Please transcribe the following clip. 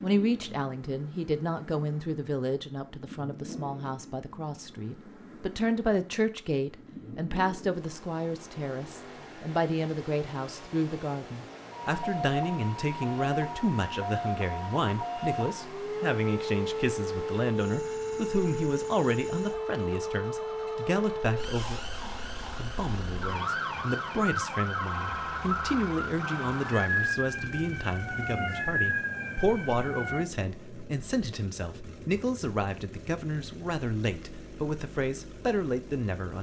When he reached Allington, he did not go in through the village and up to the front of the small house by the cross street, but turned by the church gate and passed over the squire's terrace and by the end of the great house through the garden. After dining and taking rather too much of the Hungarian wine, Nicholas, having exchanged kisses with the landowner, with whom he was already on the friendliest terms, galloped back over abominable roads in the brightest frame of mind, continually urging on the driver so as to be in time for the governor's party, poured water over his head, and scented himself. Nicholas arrived at the governor's rather late, but with the phrase, "better late than never,"